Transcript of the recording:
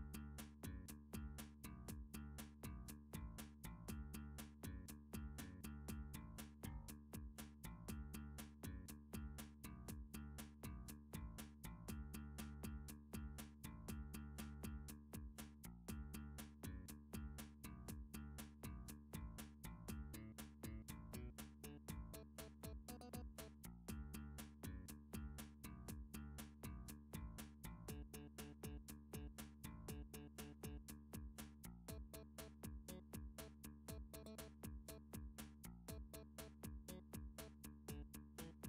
(no speech)